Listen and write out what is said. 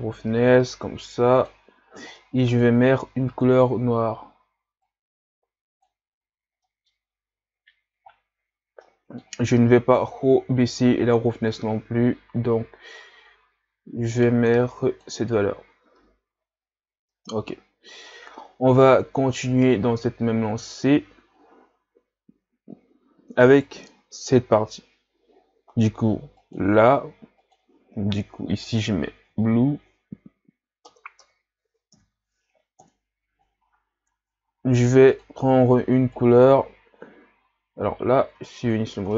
Pour finesse, comme ça. Et je vais mettre une couleur noire. Je ne vais pas trop baisser la roughness non plus, donc je vais mettre cette valeur. Ok, on va continuer dans cette même lancée avec cette partie. Du coup là, du coup ici je mets blue, je vais prendre une couleur. Alors là, si une seconde.